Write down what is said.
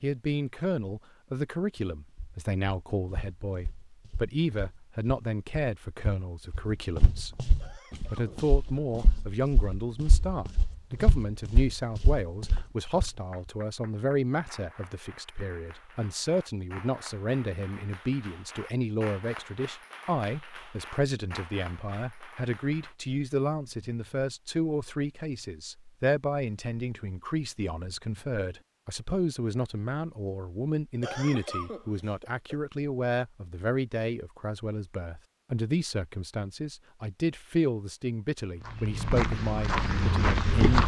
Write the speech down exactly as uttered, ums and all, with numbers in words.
He had been colonel of the curriculum, as they now call the head boy, but Eva had not then cared for colonels of curriculums, but had thought more of young Grundle's Mustard. The government of New South Wales was hostile to us on the very matter of the Fixed Period, and certainly would not surrender him in obedience to any law of extradition. I, as President of the Empire, had agreed to use the lancet in the first two or three cases, thereby intending to increase the honours conferred. I suppose there was not a man or a woman in the community who was not accurately aware of the very day of Crasweller's birth. Under these circumstances, I did feel the sting bitterly when he spoke of my putting an end